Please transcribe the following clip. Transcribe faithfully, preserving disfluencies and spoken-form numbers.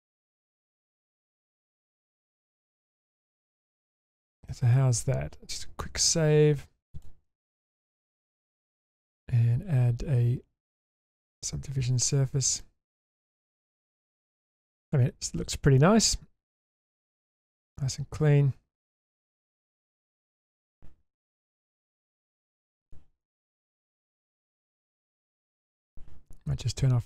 So how's that? Just a quick save and add a subdivision surface. I mean, it looks pretty nice. Nice and clean. Might just turn off